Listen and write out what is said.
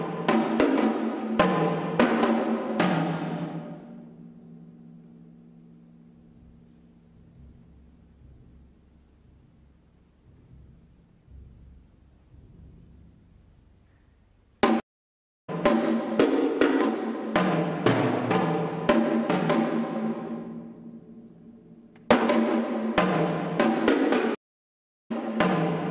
(no speech)